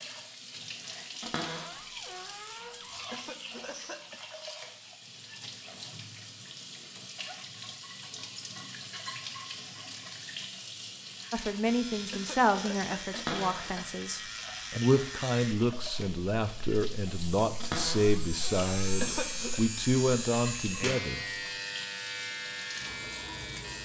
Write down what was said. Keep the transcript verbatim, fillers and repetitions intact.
Suffered many things themselves in their efforts to walk fences. And with kind looks and laughter and naught to say beside, we two went on together.